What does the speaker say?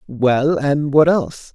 Well, and what else?